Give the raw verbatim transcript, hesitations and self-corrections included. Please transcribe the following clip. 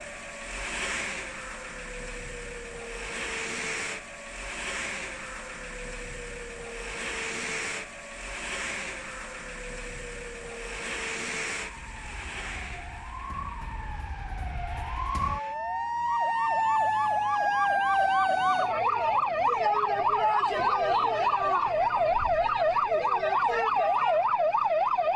(no speech)